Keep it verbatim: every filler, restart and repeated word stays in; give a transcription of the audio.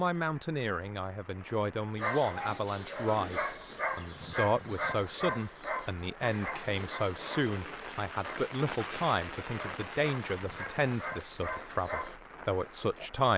my mountaineering, I have enjoyed only one avalanche ride, and the start was so sudden and the end came so soon, I had but little time to think of the danger that attends this sort of travel, though at such times